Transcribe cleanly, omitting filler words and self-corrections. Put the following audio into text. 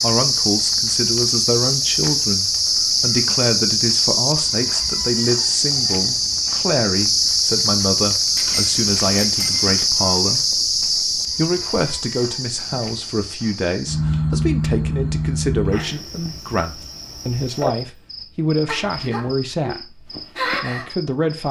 Our uncles consider us as their own children, and declare that it is for our sakes that they live single. Clary, said my mother, as soon as I entered the great parlour, your request to go to Miss Howe's for a few days has been taken into consideration and granted. In his life, he would have shot him where he sat, and could the Red